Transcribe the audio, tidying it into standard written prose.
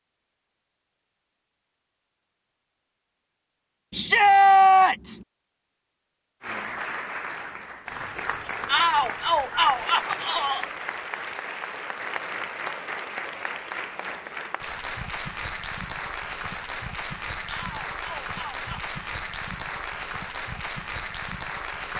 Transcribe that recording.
Shit! Ow, ow, ow, ow, ow.